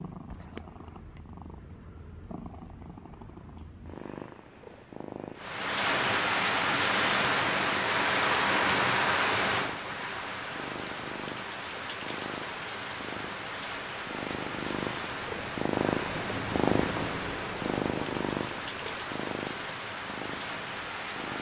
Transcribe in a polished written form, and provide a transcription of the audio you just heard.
(no speech)